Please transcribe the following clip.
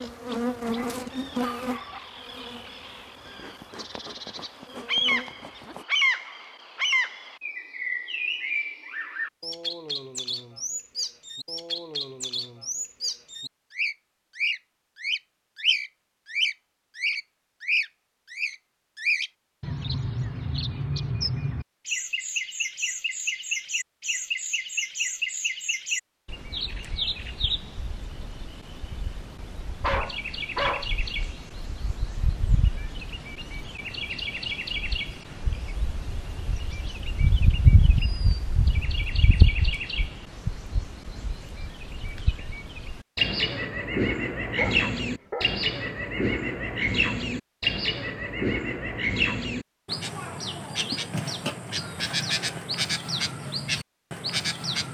(no speech)